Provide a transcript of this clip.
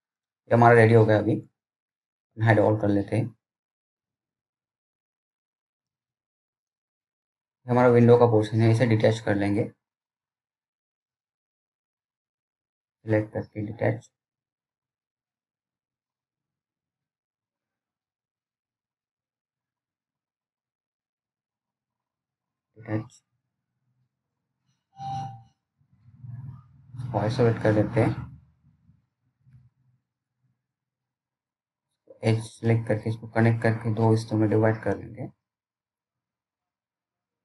ये हमारा रेडी हो गया। अभी हाइड ऑल कर लेते हैं। हमारा विंडो का पोर्शन है, इसे डिटैच कर लेंगे। सिलेक्ट करके डिटैच। आइसोलेट कर देते हैं। एज सिलेक्ट करके इसको कनेक्ट करके दो हिस्सों में डिवाइड कर लेंगे।